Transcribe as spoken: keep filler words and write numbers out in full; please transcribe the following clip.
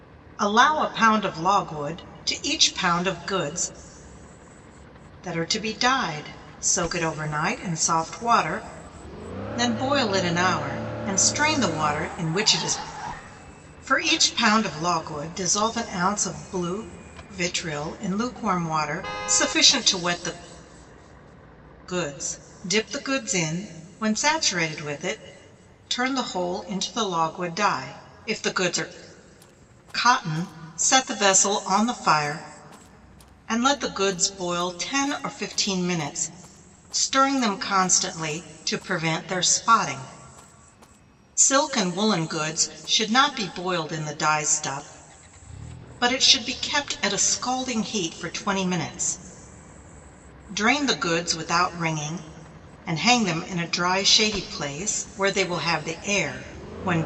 Allow a pound of logwood to each pound of goods that are to be dyed. Soak it over night in soft water, then boil it an hour, and strain the water in which it is. For each pound of logwood dissolve an ounce of blue vitriol in lukewarm water sufficient to wet the goods. Dip the goods in. When saturated with it, turn the whole into the logwood dye. If the goods are cotton, set the vessel on the fire and let the goods boil ten or fifteen minutes, stirring them constantly to prevent their spotting. Silk and woolen goods should not be boiled in the dye stuff, but it should be kept at a scalding heat for twenty minutes. Drain the goods without wringing and hang them in a dry, shady place where they will have the air. When